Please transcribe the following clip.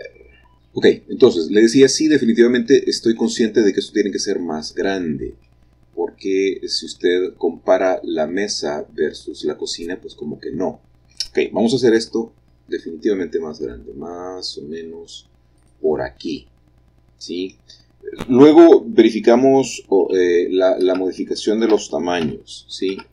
Ok, entonces, le decía, sí, definitivamente estoy consciente de que esto tiene que ser más grande. Porque si usted compara la mesa versus la cocina, pues como que no. Ok, vamos a hacer esto definitivamente más grande. Más o menos por aquí. ¿Sí? Luego verificamos la modificación de los tamaños. ¿Sí?